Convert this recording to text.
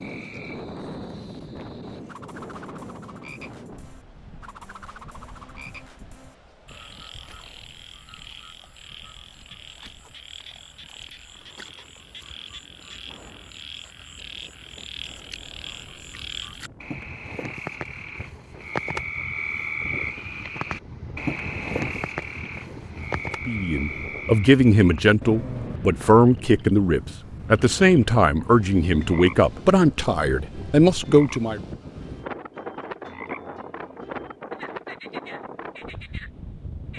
Of giving him a gentle but firm kick in the ribs, at the same time urging him to wake up. But I'm tired. I must go to my...